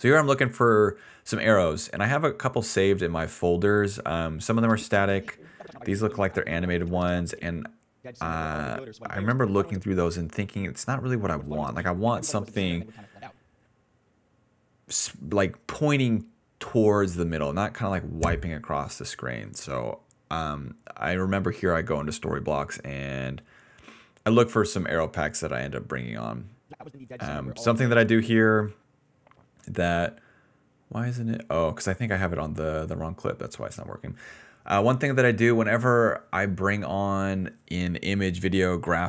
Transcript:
So here I'm looking for some arrows, and I have a couple saved in my folders. Some of them are static. These look like they're animated ones, and I remember looking through those and thinking it's not really what I want. Like I want something like pointing towards the middle, not kind of like wiping across the screen. So I remember here I go into Storyblocks and I look for some arrow packs that I end up bringing on. Something that I do here that, why isn't it? Oh, because I think I have it on the wrong clip. That's why it's not working. One thing that I do whenever I bring on an image, video, graphic,